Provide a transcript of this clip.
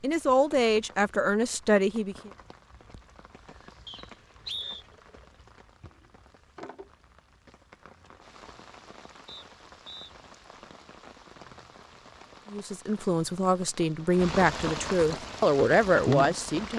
In his old age, after earnest study, he became... used his influence with Augustine to bring him back to the truth. Or whatever it was, seemed to